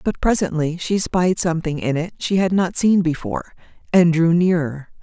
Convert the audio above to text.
But presently she spied something in it she had not seen before, and drew nearer.